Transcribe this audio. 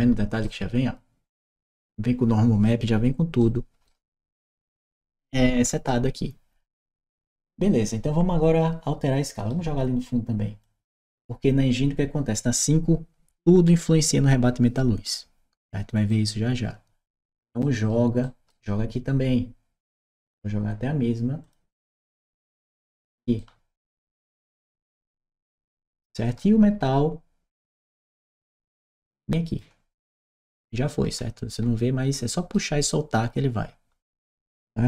No detalhe que já vem, ó. Vem com o normal map, já vem com tudo setado aqui. Beleza, então vamos agora alterar a escala. Vamos jogar ali no fundo também. Porque na engine o que acontece? Na 5, tudo influencia no rebatimento da luz. A gente vai ver isso já já. Então joga aqui também. Vou jogar até a mesma. Aqui. Certo? E o metal bem aqui. Já foi, certo? Você não vê, mas é só puxar e soltar que ele vai. Tá?